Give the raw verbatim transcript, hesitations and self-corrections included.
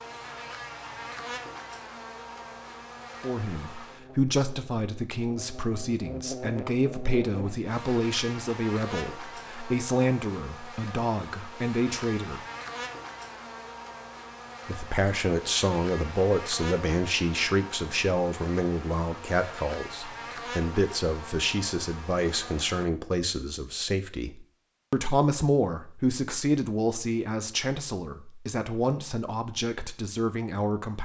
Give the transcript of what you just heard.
for him, who justified the king's proceedings, and gave Peto the appellations of a rebel, a slanderer, a dog, and a traitor. With the passionate song of the bullets and the banshee shrieks of shells were mingled loud catcalls, and bits of facetious advice concerning places of safety. Sir Thomas More, who succeeded Wolsey as Chancellor, is at once an object deserving our compassion.